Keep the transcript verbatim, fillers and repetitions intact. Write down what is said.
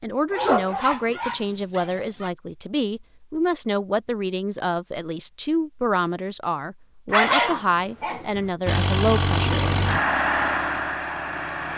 In order to know how great the change of weather is likely to be, we must know what the readings of at least two barometers are, one at the high and another at the low pressure area.